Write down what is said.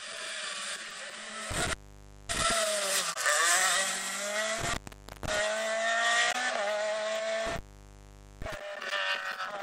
(no speech)